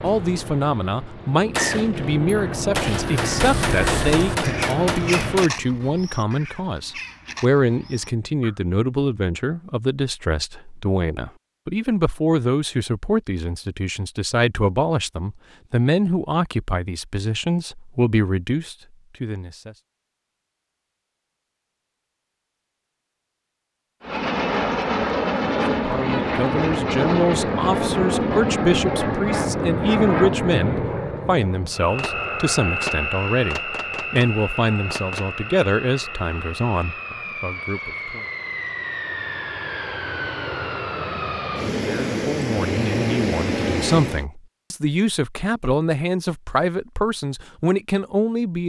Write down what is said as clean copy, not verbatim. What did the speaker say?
All these phenomena might seem to be mere exceptions, except that they can all be referred to one common cause, wherein is continued the notable adventure of the distressed duenna. But even before those who support these institutions decide to abolish them, the men who occupy these positions will be reduced to the necessity. Governors, generals, officers, archbishops, priests, and even rich men find themselves to some extent already, and will find themselves altogether as time goes on. A group of there the whole morning, and he wanted to do something. It's the use of capital in the hands of private persons when it can only be